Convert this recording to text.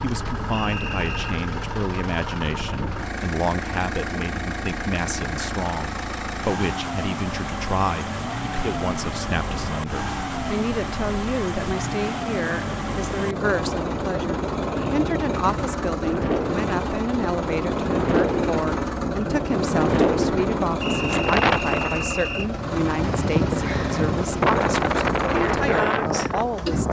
He was confined by a chain which early imagination and long habit made him think massive and strong, but which, had he ventured to try, he could at once have snapped asunder. I needn't tell you that my stay here is the reverse of a pleasure. He entered an office building, went up in an elevator to the 3rd floor, and took himself to a suite of offices occupied by certain United States Secret Service officers. The entire house, all listed